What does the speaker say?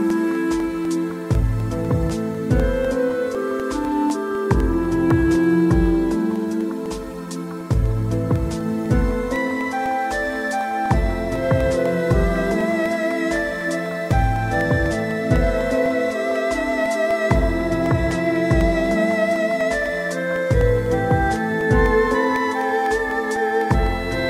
(no speech)